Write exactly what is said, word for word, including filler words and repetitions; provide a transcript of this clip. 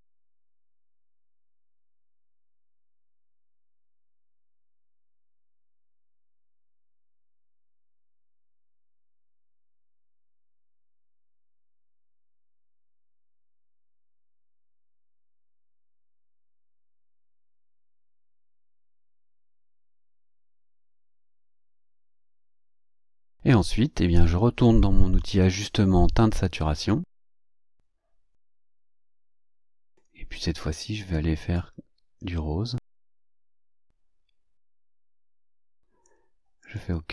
Et ensuite, eh bien, je retourne dans mon outil ajustement teinte saturation. Et puis cette fois-ci, je vais aller faire du rose. Je fais OK.